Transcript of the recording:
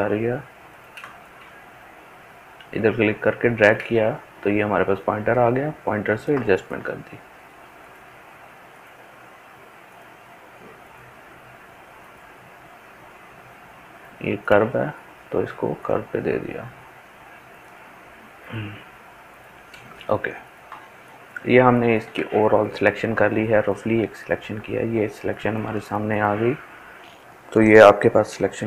आ रही है, इधर क्लिक करके ड्रैग किया तो ये हमारे पास पॉइंटर आ गया, पॉइंटर से एडजस्टमेंट कर दी। ये कर्व है तो इसको कर्व पे दे दिया। ओके, ये हमने इसकी ओवरऑल सिलेक्शन कर ली है, रफली एक सिलेक्शन किया, ये सिलेक्शन हमारे सामने आ गई। तो ये आपके पास सिलेक्शन